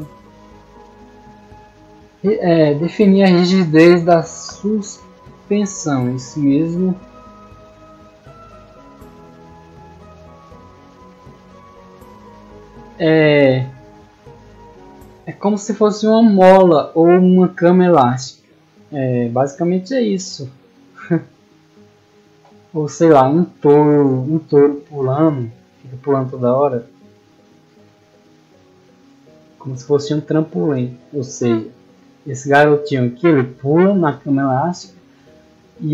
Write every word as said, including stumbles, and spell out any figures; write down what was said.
É, definir a rigidez da suspensão, isso mesmo. É, é como se fosse uma mola ou uma cama elástica. É, basicamente é isso. Ou sei lá, um touro, um touro pulando, fica pulando toda hora. Como se fosse um trampolim. Ou seja, esse garotinho aqui, ele pula na cama elástica